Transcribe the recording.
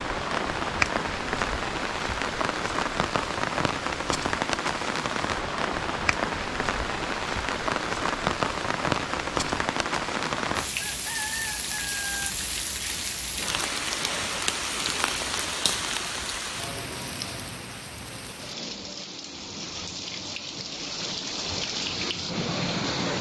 (no speech)